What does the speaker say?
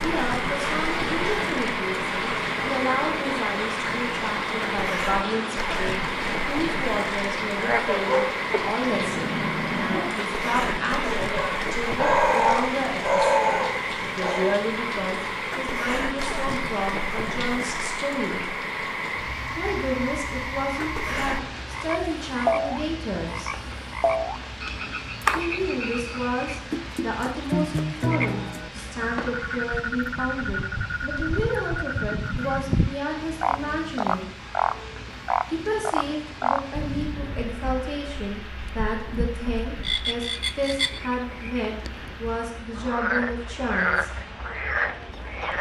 Now, the song introduces the allowed designs to be attracted by the government sector whose waters may be filled or lessened, and whose power added to longer episode. This really because his mind was so absorbed on John's story. My goodness, it wasn't that Sterling Chant Gators. He knew this was the uttermost forum stand would be founded, but the way out of it was beyond his imagining. He perceived with a leap of exultation that the thing his fist had met was the job of chance.